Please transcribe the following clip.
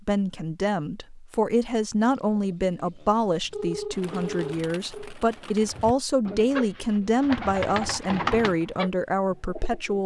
been condemned, for it has not only been abolished these 200 years, but it is also daily condemned by us and buried under our perpetual